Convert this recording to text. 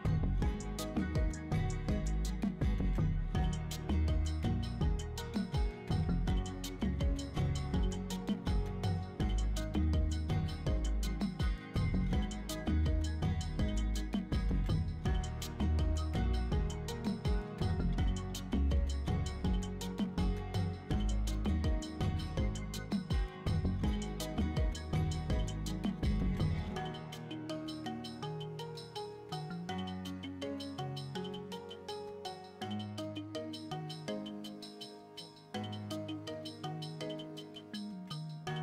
(no speech)